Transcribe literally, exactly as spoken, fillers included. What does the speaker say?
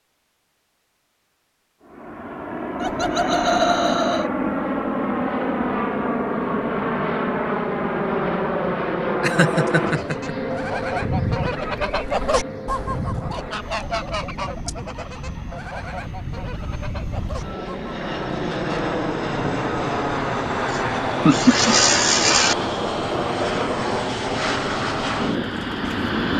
(no speech)